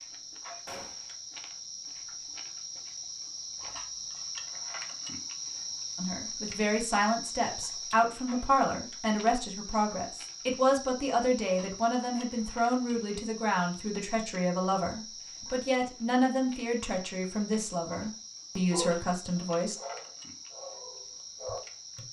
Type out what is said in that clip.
On her, with very silent steps, out from the parlor, and arrested her progress. It was but the other day that one of them had been thrown rudely to the ground through the treachery of a lover. But yet none of them feared treachery from this lover, to use her accustomed voice.